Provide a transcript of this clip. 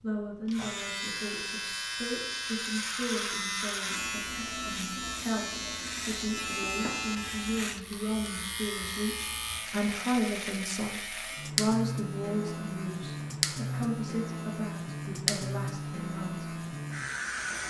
Lower than those the thoughts of spirits written forth in souls for passion, health, with inspiration to room beyond the fear's reach, and higher than sight rise the walls and roofs that compass it about with everlasting light.